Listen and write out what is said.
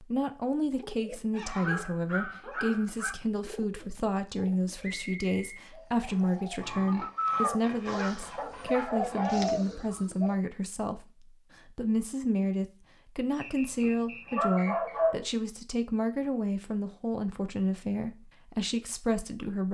Not only the cakes and the tidies, however, gave Mrs. Kendall food for thought during those first few days after Margaret's return. It was nevertheless carefully subdued in the presence of Margaret herself. But Mrs. Meredith could not conceal her joy that she was to take Margaret away from the whole unfortunate affair, as she expressed it to her